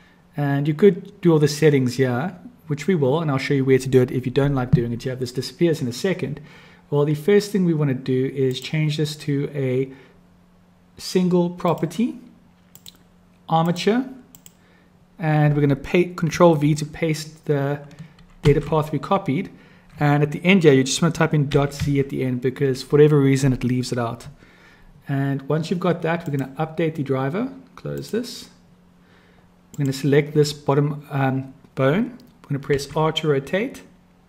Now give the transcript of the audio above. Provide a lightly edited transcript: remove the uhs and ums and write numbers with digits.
And you could do all the settings here, which we will, and I'll show you where to do it if you don't like doing it. You have this disappears in a second. Well, the first thing we want to do is change this to a single property, armature, and we're going to Control V to paste the data path we copied. And at the end here, you just want to type in .z at the end because for whatever reason it leaves it out. And once you've got that, we're going to update the driver, close this. We're going to select this bottom bone. We're going to press R to rotate.